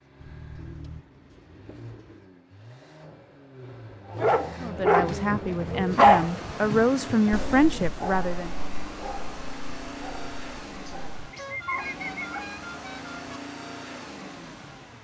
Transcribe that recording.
That I was happy with MM arose from your friendship rather than...